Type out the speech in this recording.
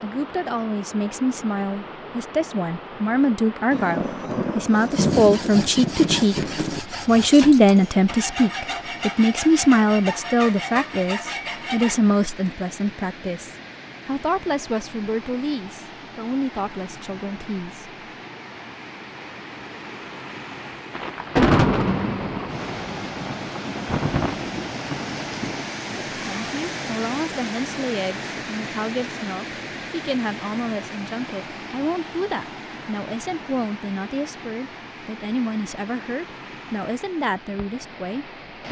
A group that always makes me smile is this one, Marmaduke Argyle. His mouth is full from cheek to cheek. Why should he then attempt to speak? It makes me smile, but still the fact is, it is a most unpleasant practice. How thoughtless was Roberto Lees, the only thoughtless children tease. Monkey, so long as the hens lay eggs and the cow gives milk, he can have omelets and junket. I won't do that. Now isn't won't the naughtiest word that anyone has ever heard? Now isn't that the rudest way?